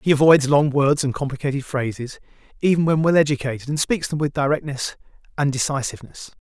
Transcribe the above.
He avoids long words and complicated phrases, even when well educated, and speaks them with directness and decisiveness.